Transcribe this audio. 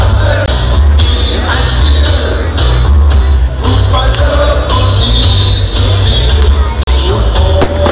(no speech)